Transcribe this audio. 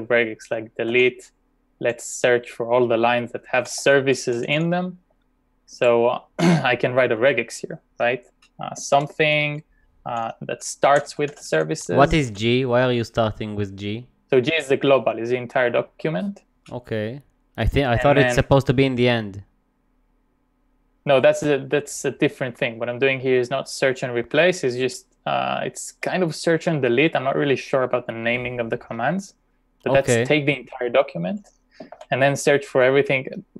regex like delete. Let's search for all the lines that have services in them. So I can write a regex here, right? Something that starts with services. What is G? Why are you starting with G? So G is the global, is the entire document. Okay. I thought it's supposed to be in the end. No, that's a different thing. What I'm doing here is not search and replace. It's just it's kind of search and delete. I'm not really sure about the naming of the commands. But let's take the entire document and then search for everything.